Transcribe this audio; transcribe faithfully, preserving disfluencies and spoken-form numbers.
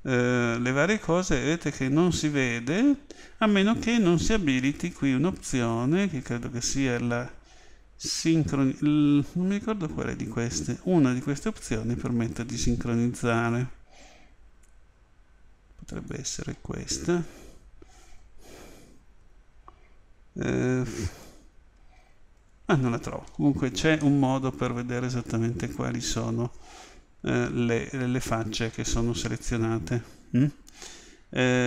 eh, le varie cose, vedete che non si vede, a meno che non si abiliti qui un'opzione, che credo che sia la sincroni... non mi ricordo quale di queste, una di queste opzioni permette di sincronizzare. Potrebbe essere questa. Eh... Ah, non la trovo. Comunque c'è un modo per vedere esattamente quali sono eh, le, le facce che sono selezionate. Mm? Eh,